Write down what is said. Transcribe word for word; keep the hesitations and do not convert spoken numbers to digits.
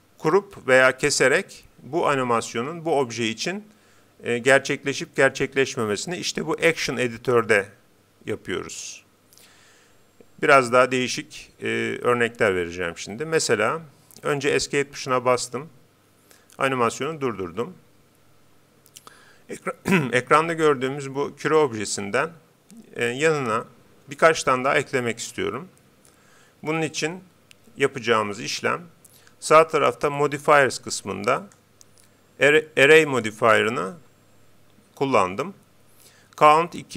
kurup veya keserek bu animasyonun bu obje için e, gerçekleşip gerçekleşmemesini işte bu Action Editör'de yapıyoruz. Biraz daha değişik e, örnekler vereceğim şimdi. Mesela önce Escape tuşuna bastım. Animasyonu durdurdum. Ekran, ekranda gördüğümüz bu küre objesinden e, yanına birkaç tane daha eklemek istiyorum. Bunun için yapacağımız işlem sağ tarafta Modifiers kısmında Array Modifier'ını kullandım. Count iki